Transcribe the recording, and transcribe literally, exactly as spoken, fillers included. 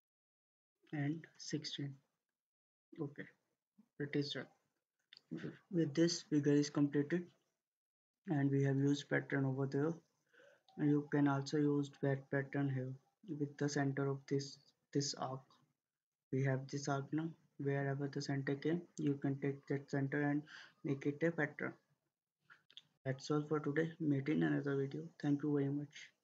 and sixteen. Okay, it is done. With this, figure is completed, and we have used pattern over there, and you can also use that pattern here with the center of this this arc. We have this arc now. Wherever the center came, you can take that center and make it a pattern. That's all for today. Meet in another video. Thank you very much.